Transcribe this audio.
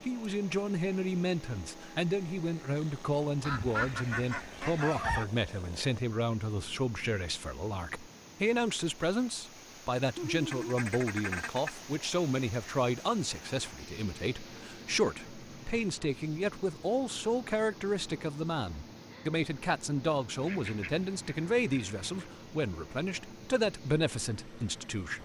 He was in John Henry Menton's, and then he went round to Collins and Ward's, and then Tom Rockford met him and sent him round to the sub-sheriffs for the lark. He announced his presence by that gentle Rumboldian cough which so many have tried unsuccessfully to imitate. Short, painstaking, yet with all so characteristic of the man. Amalgamated Cats and Dogs Home was in attendance to convey these vessels, when replenished, to that beneficent institution.